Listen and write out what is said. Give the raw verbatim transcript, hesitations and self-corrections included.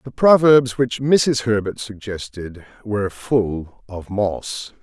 The proverbs which Missus Herbert suggested were full of moss.